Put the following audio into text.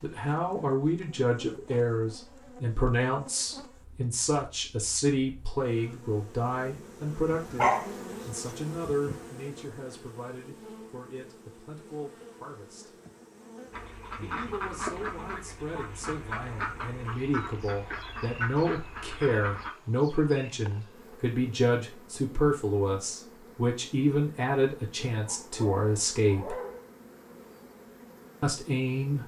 But how are we to judge of heirs and pronounce in such a city plague will die unproductive, and such another nature has provided for it a plentiful harvest? The evil was so widespread and so violent and immedicable that no care, no prevention could be judged superfluous, which even added a chance to our escape. We must aim